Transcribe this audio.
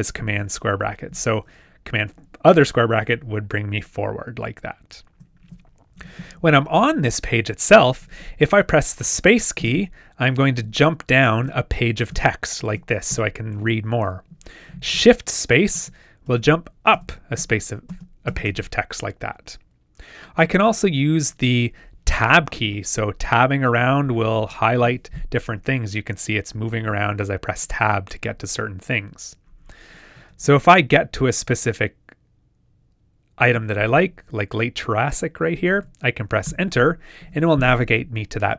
is command square bracket. So command other square bracket would bring me forward like that. When I'm on this page itself, if I press the space key, I'm going to jump down a page of text like this so I can read more. Shift space will jump up a page of text like that. I can also use the tab key. So tabbing around will highlight different things. You can see it's moving around as I press tab to get to certain things. So if I get to a specific item that I like late Jurassic right here, I can press enter and it will navigate me to that